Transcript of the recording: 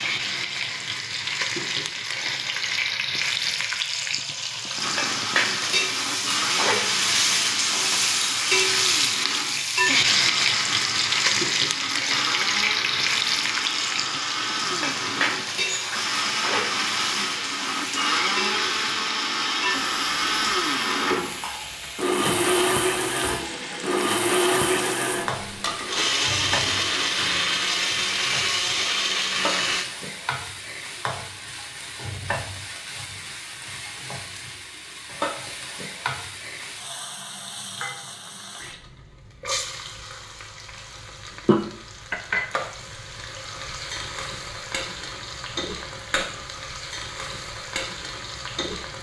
(no speech)